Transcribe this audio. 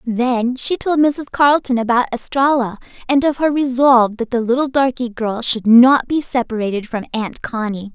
Then she told Mrs. Carleton about Estralla and of her resolve that the little darky girl should not be separated from Aunt Connie.